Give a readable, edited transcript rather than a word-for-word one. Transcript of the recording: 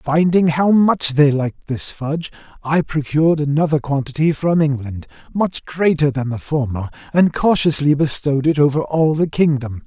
Finding how much they liked this fudge, I procured another quantity from England, much greater than the former, and cautiously bestowed it over all the kingdom.